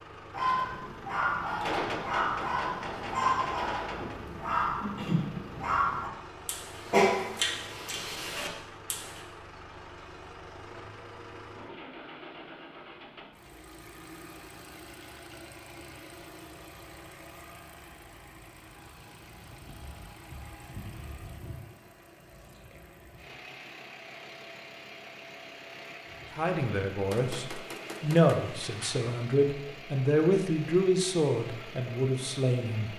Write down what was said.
Hiding there, Boris? No, said Sir Andred, and therewith he drew his sword, and would have slain him.